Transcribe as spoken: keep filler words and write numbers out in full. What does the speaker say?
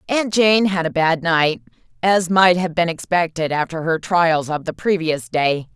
Aunt Jane had a bad night, as might have been expected after her trials of the previous day.